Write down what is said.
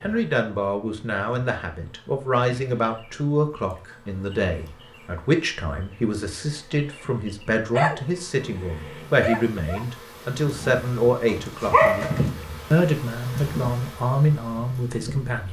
Henry Dunbar was now in the habit of rising about 2 o'clock in the day, at which time he was assisted from his bedroom to his sitting room, where he remained until 7 or 8 o'clock in the evening. The murdered man had gone arm in arm with his companion.